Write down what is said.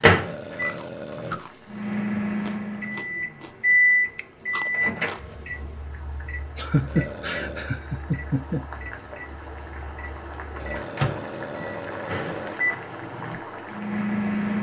Uh,